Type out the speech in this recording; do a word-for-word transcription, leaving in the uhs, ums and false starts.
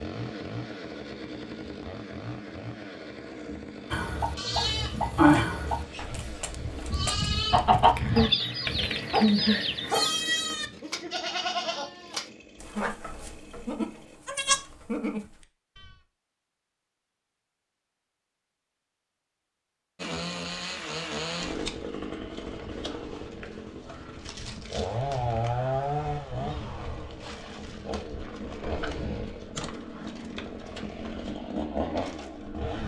(no speech)